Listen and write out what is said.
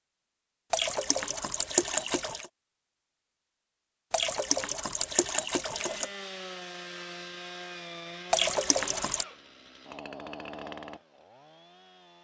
(no speech)